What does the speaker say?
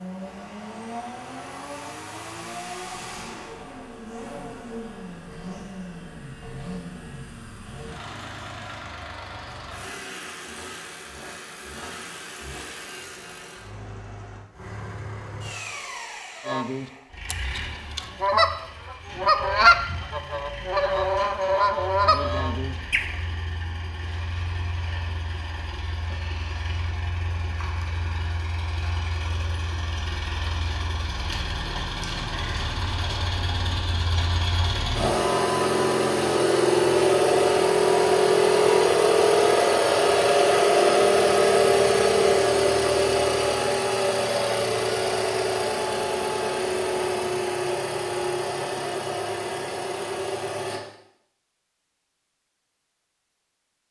(no speech)